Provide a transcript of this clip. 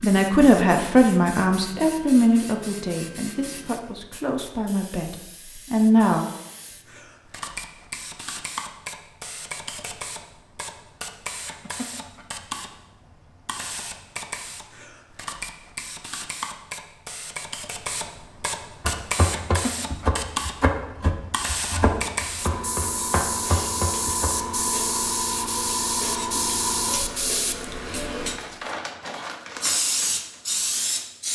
Then I could have had Fred in my arms every minute of the day, and this pot was close by my bed. And now...